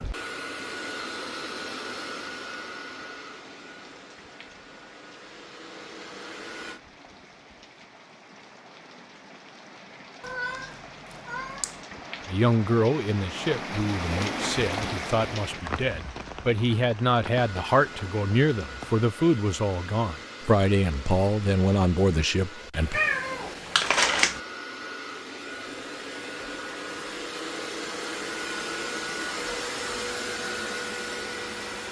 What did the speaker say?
A young girl in the ship who the mate said he thought must be dead, but he had not had the heart to go near them, for the food was all gone. Friday and Paul then went on board the ship and